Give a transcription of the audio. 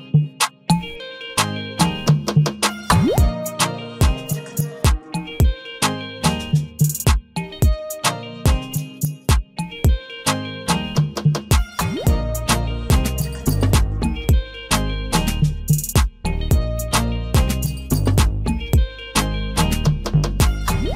(no speech)